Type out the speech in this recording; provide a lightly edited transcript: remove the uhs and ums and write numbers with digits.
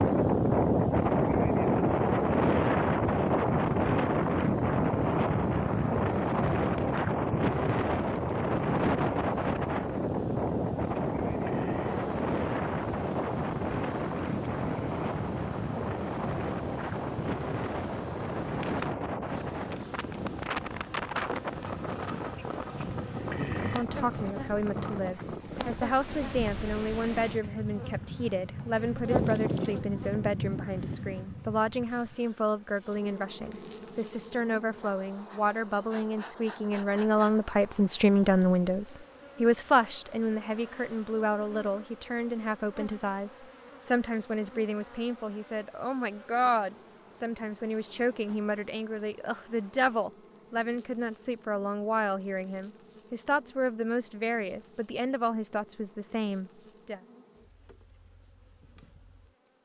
On talking of how we meant to live. As the house was damp and only one bedroom had been kept heated, Levin put his brother to sleep in his own bedroom behind a screen. The lodging-house seemed full of gurgling and rushing, the cistern overflowing, water bubbling and squeaking and running along the pipes and streaming down the windows. He was flushed, and when the heavy curtain blew out a little, he turned and half opened his eyes. Sometimes when his breathing was painful, he said, "Oh my God!" Sometimes when he was choking, he muttered angrily, "Ugh, the devil!" Levin could not sleep for a long while, hearing him. His thoughts were of the most various, but the end of all his thoughts was the same: death.